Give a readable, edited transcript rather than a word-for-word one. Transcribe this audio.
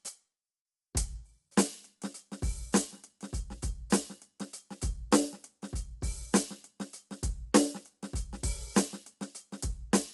(no speech)